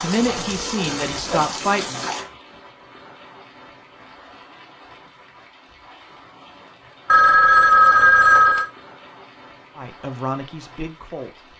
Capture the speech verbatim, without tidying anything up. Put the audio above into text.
The minute he seen that he stopped fighting, of Roniki's big colt.